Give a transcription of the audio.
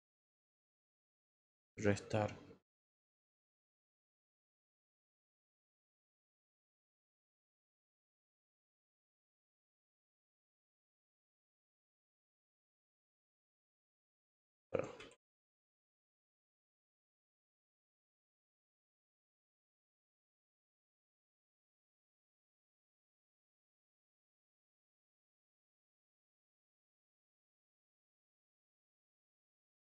restar,